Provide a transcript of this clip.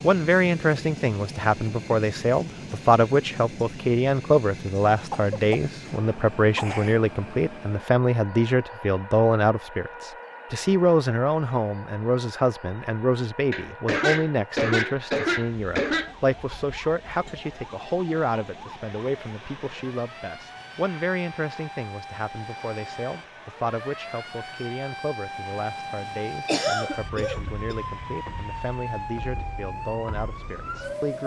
One very interesting thing was to happen before they sailed, the thought of which helped both Katie and Clover through the last hard days, when the preparations were nearly complete and the family had leisure to feel dull and out of spirits. To see Rose in her own home, and Rose's husband, and Rose's baby, was only next in interest to seeing Europe. Life was so short, how could she take a whole year out of it to spend away from the people she loved best? One very interesting thing was to happen before they sailed, the thought of which helped both Katie and Clover through the last hard days, when the preparations were nearly complete and the family had leisure to feel dull and out of spirits.